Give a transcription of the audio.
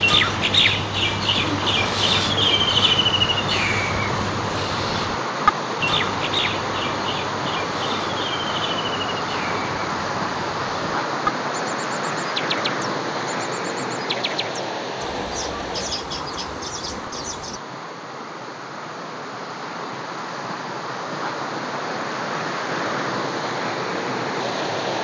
(no speech)